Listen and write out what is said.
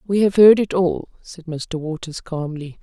"We have heard it all," said Mr. Waters calmly.